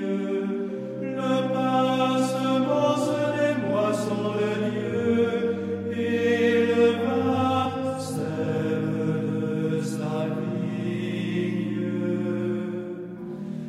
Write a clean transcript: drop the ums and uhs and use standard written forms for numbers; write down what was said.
(no speech)